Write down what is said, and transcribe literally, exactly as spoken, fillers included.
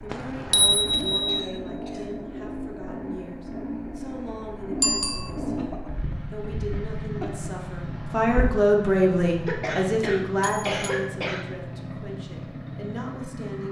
Mary Ellen and Mona Leyland didn't have forgotten years, so long and eventful they seemed, though we did nothing but suffer. Fire glowed bravely, as if in glad defiance of the drift to quench it, and notwithstanding